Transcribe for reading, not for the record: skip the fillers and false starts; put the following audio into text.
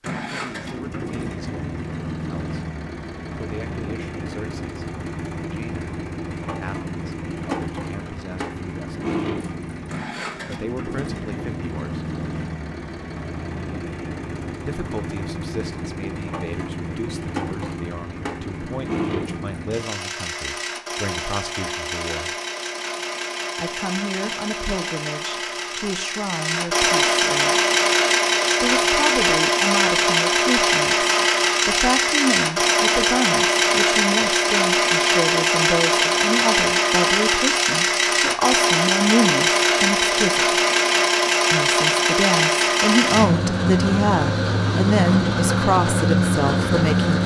Forward planes out for the acquisition of Xerxes, Aegina, Athens, and other counter-disaster food vessels. But they were principally 50 oars. Difficulty of subsistence made the invaders reduce the numbers of the army to a point at which might live on the country during the prosecution of the war. I come here on a pilgrimage to a shrine where peace lives. There was probably a modicum of truthfulness. The fact remained that the garments, which were more scant and shorter than those of any other Barbary person, were also more numerous and exquisite. And since the dance, when he owned that he had, and then was cross at himself for making